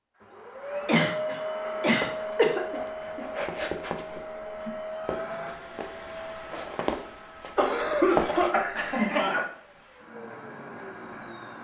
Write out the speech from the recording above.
(no speech)